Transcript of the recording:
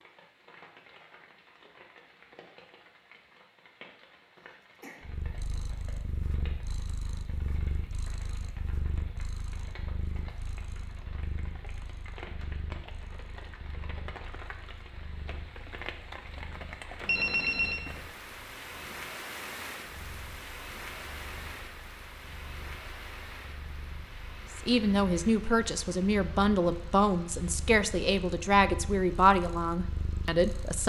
Even though his new purchase was a mere bundle of bones and scarcely able to drag its weary body along.